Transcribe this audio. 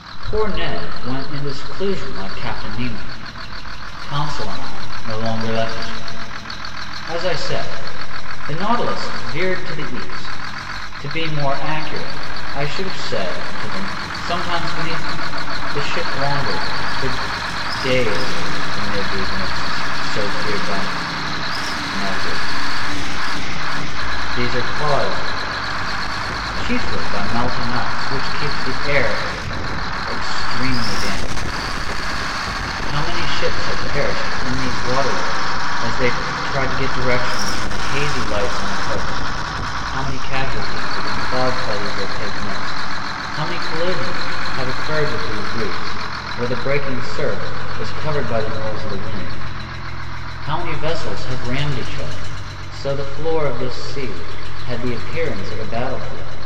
Poor Ned went into seclusion like Captain Nemo. Conseil and I no longer left each other. As I said, the Nautilus veered to the east. To be more accurate, I should have said to them, sometimes beneath me, the ship wandered for days amid these mists so cleared by never. These are caused chiefly by melting ice, which keeps the air extremely damp. How many ships have perished in these waterways as they tried to get directions from the hazy lights on the coast? How many casualties have been caused by these opaque mists? How many collisions have occurred with these reefs, where the breaking surf is covered by the noise of the wind? How many vessels have rammed each other, so the floor of this sea had the appearance of a battlefield?